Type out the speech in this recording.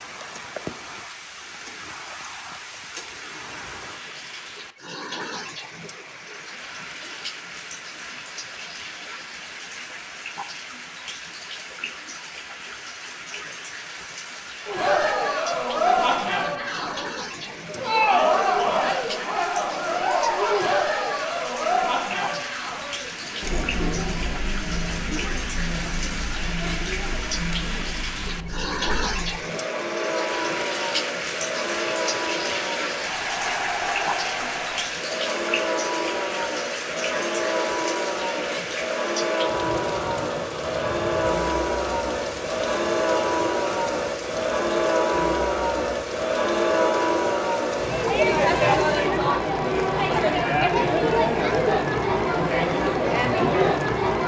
(no speech)